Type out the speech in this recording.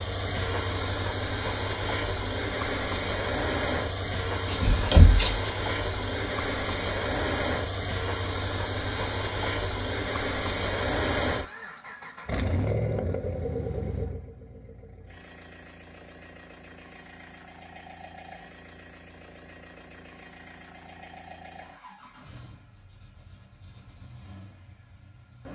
(no speech)